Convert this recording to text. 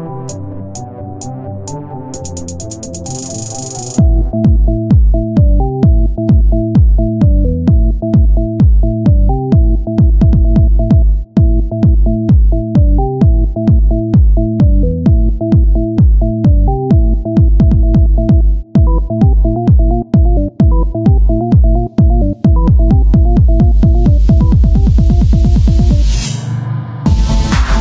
(no speech)